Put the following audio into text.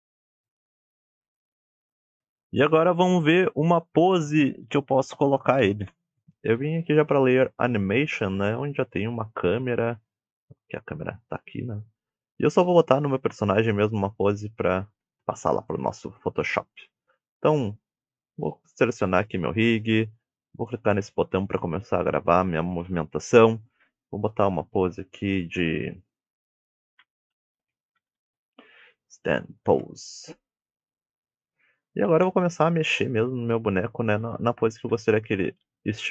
E agora vamos ver uma pose que eu posso colocar ele. Eu vim aqui já para Layer Animation, né? Onde já tem uma câmera. Que a câmera tá aqui, né? E eu só vou botar no meu personagem mesmo uma pose para passar lá para o nosso Photoshop. Então, vou selecionar aqui meu rig. Vou clicar nesse botão para começar a gravar minha movimentação. Vou botar uma pose aqui de Stand Pose. E agora eu vou começar a mexer mesmo no meu boneco, né, na pose que eu gostaria que ele estivesse.